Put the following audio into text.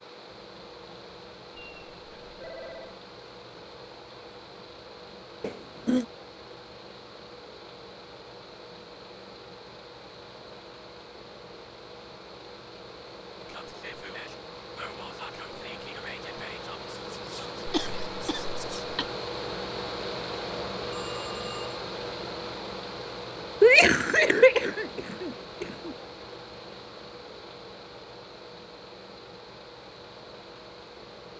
(no speech)